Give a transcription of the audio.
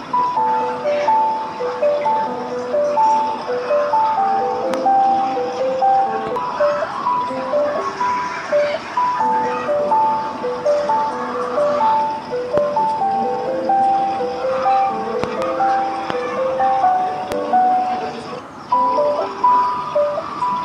(no speech)